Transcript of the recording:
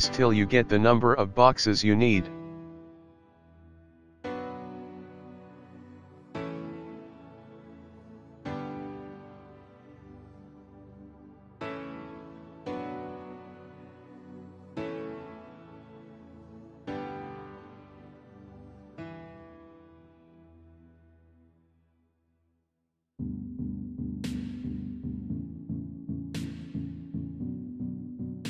till you get the number of boxes you need.